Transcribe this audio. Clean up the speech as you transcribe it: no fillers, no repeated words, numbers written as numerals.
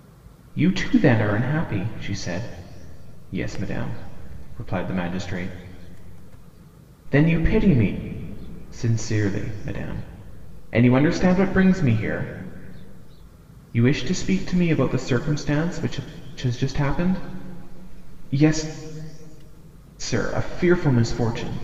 "You too, then, are unhappy?" she said. "Yes, madame," replied the magistrate. "Then you pity me?" "Sincerely, madame." "And you understand what brings me here?" "You wish to speak to me about the circumstance which has just happened?" "Yes, sir, a fearful misfortune.